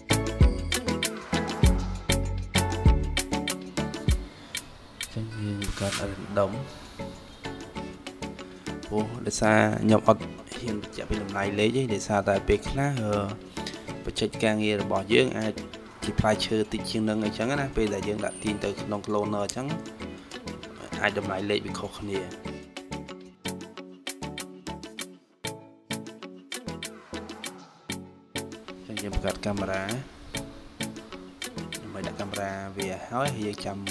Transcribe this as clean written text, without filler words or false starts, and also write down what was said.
Các bạn đóng để xa nhập ật hiện chạm bên làm này lấy để xa tại việc lá và chạy càng nghe bỏ dưỡng ai chỉ phải chơi tình chiên nâng ấy chẳng á bây giờ dương đã tin từ nông cloner chẳng ai đâm lại lấy bị khó khăn nhiều chẳng dùng gạt camera mày đặt camera về hỏi thì chăm